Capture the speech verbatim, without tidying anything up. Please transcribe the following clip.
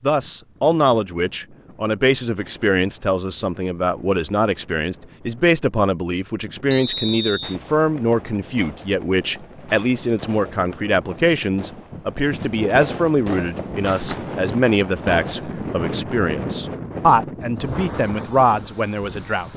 Thus, all knowledge which, on a basis of experience, tells us something about what is not experienced, is based upon a belief which experience can neither confirm nor confute, yet which, at least in its more concrete applications, appears to be as firmly rooted in us as many of the facts of experience. Hot, and to beat them with rods when there was a drought.